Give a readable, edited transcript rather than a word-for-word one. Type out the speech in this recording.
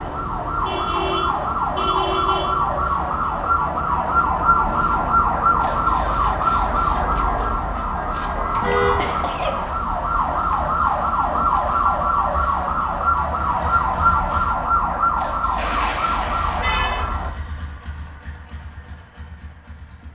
(no speech)